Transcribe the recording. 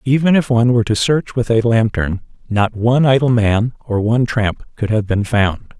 Even if one were to search with a lantern, not one idle man or one tramp could have been found.